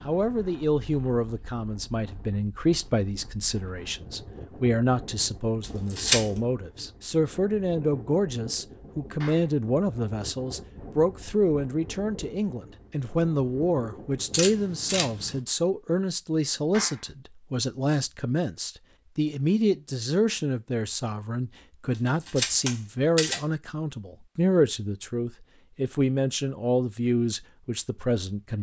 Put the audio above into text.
However the ill humor of the commons might have been increased by these considerations, we are not to suppose them the sole motives. Sir Ferdinando Gorges, who commanded one of the vessels, broke through and returned to England; and when the war, which they themselves had so earnestly solicited, was at last commenced, the immediate desertion of their sovereign could not but seem very unaccountable, nearer to the truth, if we mention all the views which the president conveys.